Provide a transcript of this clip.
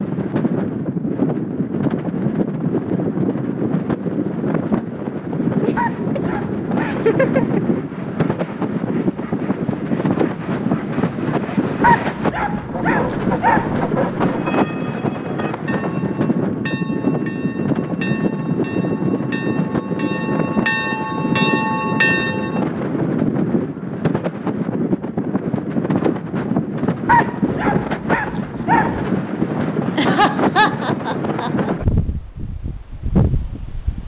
(no speech)